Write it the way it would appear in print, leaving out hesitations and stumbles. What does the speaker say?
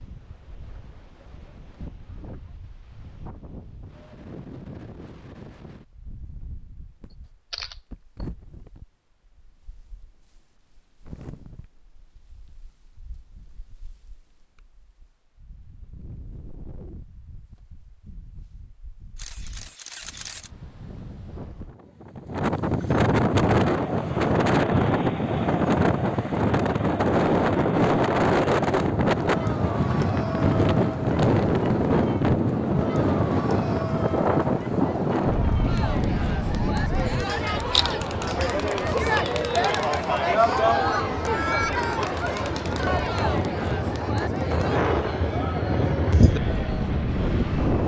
(no speech)